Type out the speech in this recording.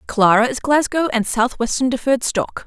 Clara is Glasgow and Southwestern deferred stock.